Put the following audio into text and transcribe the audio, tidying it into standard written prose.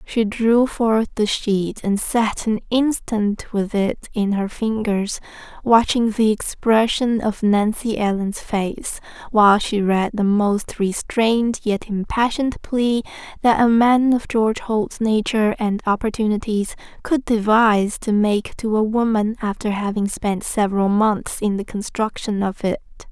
She drew forth the sheet and sat an instant with it in her fingers, watching the expression of Nancy Ellen's face, while she read the most restrained yet impassioned plea that a man of George Holt's nature and opportunities could devise to make to a woman after having spent several months in the construction of it.